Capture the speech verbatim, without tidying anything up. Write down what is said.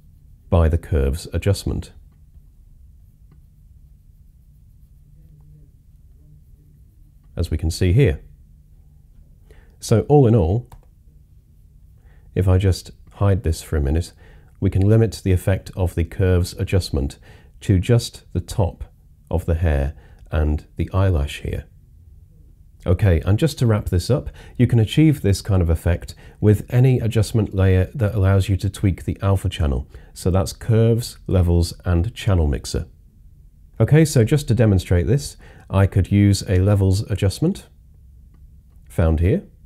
by the curve's adjustment. As we can see here. So all in all, if I just hide this for a minute, we can limit the effect of the curve's adjustment to just the top of the hair and the eyelash here. Okay, and just to wrap this up, you can achieve this kind of effect with any adjustment layer that allows you to tweak the alpha channel. So that's curves, levels, and channel mixer. Okay, so just to demonstrate this, I could use a levels adjustment, found here.